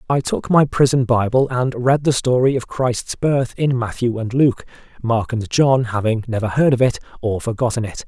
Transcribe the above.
I took my prison Bible and read the story of Christ's birth in Matthew and Luke, Mark and John having never heard of it or forgotten it.